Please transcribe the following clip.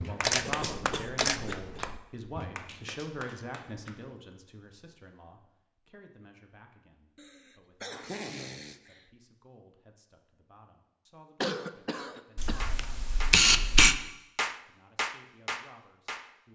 while Ali Baba was daring Mogul, his wife, to show her exactness and diligence to her sister-in-law, carried the measure back again, but without knowing that a piece of gold had stuck to the bottom. Saw the door open, then could not escape the other robbers,